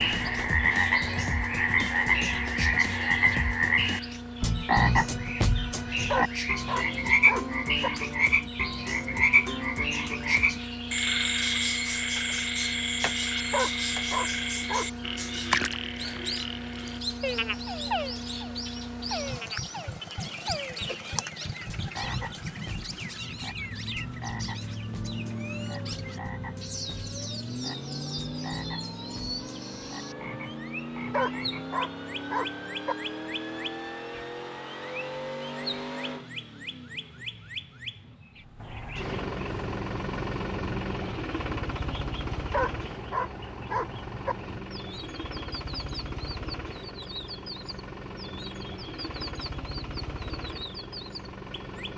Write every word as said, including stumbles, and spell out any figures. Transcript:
(no speech)